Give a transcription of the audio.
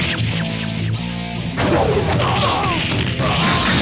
(no speech)